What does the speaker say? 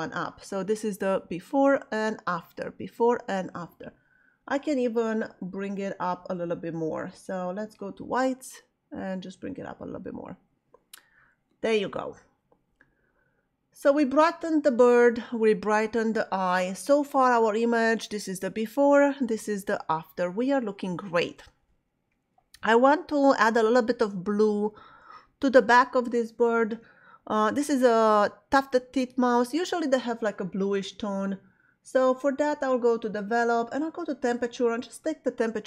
up. So this is the before and after, before and after. I can even bring it up a little bit more. So let's go to whites and just bring it up a little bit more. There you go. So we brightened the bird, we brightened the eye. So far our image, this is the before, this is the after. We are looking great. I want to add a little bit of blue to the back of this bird. This is a tufted titmouse. Usually they have like a bluish tone. So for that I'll go to develop and I'll go to temperature and just take the temperature